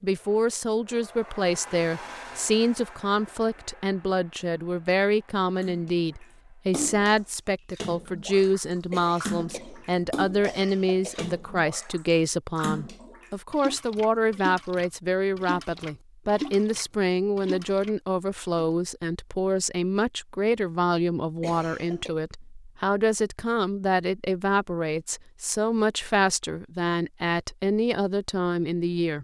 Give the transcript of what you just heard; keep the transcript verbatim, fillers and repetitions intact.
Before soldiers were placed there, scenes of conflict and bloodshed were very common indeed, a sad spectacle for Jews and Muslims and other enemies of the Christ to gaze upon. Of course, the water evaporates very rapidly, but in the spring, when the Jordan overflows and pours a much greater volume of water into it, how does it come that it evaporates so much faster than at any other time in the year?